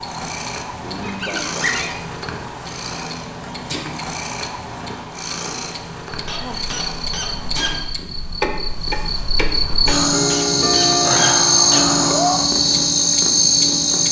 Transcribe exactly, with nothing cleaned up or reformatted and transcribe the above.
(no speech)